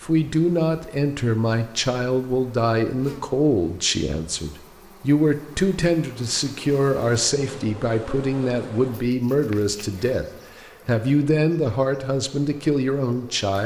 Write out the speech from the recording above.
"If we do not enter, my child will die in the cold," she answered. "You were too tender to secure our safety by putting that would-be murderess to death. Have you then the heart, husband, to kill your own child?"